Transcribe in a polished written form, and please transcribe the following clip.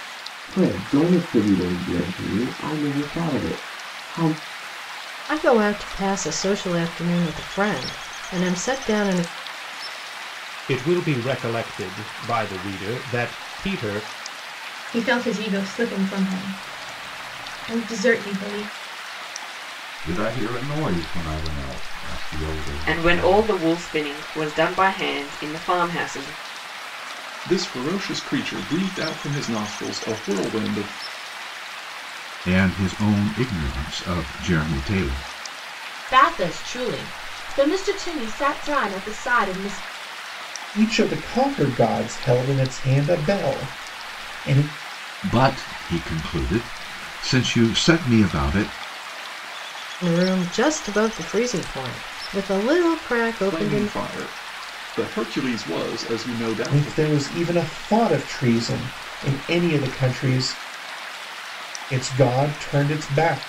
Claire, don't attribute any guilt to me. I never thought of it. How? I go out to pass a social afternoon with a friend, and am set down in a... It will be recollected by the reader that Peter... He felt his ego slipping from him. "Don't desert me, Billy." "Did I hear a noise when I went out?" asked the older. And when all the wool spinning was done by hand in the farmhouses. This ferocious creature breathed out from his nostrils a whirlwind of... And his own ignorance of Jeremy Taylor. "Bathurst, truly." Then Mr. Tinney sat down at the side of Miss... Each of the conquered gods held in its hand a bell, and But, he concluded, since you set me about it... In the room just above the freezing point, with a little crack opened in fire. The Hercules was, as you no doubt... If there was even a thought of treason in any of the countries, its god turned its back